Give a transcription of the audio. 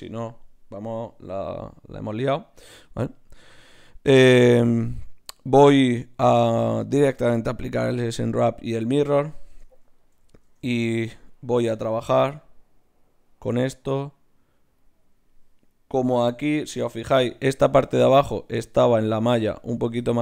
Si no, vamos, la hemos liado, ¿vale? Voy a directamente aplicar el Session Wrap y el Mirror. Y voy a trabajar con esto. Como aquí, si os fijáis, esta parte de abajo estaba en la malla un poquito más